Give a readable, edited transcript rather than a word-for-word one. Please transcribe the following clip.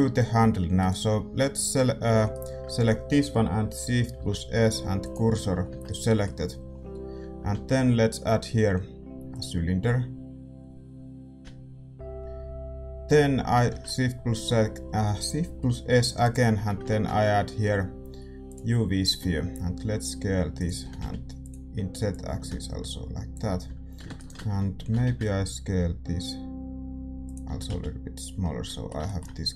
the handle now. So let's select this one and Shift plus S and cursor to selected. And then let's add here a cylinder. Then I Shift plus S again, and then I add here UV sphere, and let's scale this and in Z-axis also like that. And maybe I scale this also a little bit smaller, so I have this